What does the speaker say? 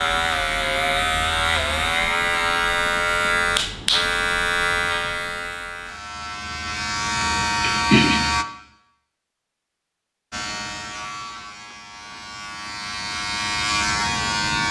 (no speech)